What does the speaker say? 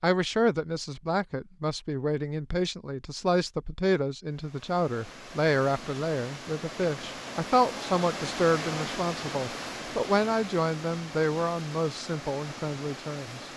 I was sure that Mrs. Blackett must be waiting impatiently to slice the potatoes into the chowder, layer after layer, with the fish. I felt somewhat disturbed and responsible, but when I joined them they were on most simple and friendly terms.